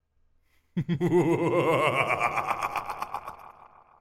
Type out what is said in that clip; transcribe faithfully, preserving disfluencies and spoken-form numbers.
(no speech)